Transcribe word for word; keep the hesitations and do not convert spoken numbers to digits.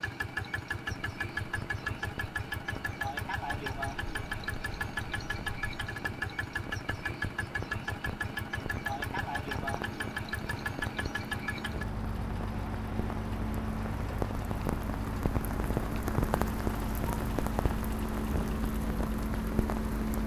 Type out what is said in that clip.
(no speech)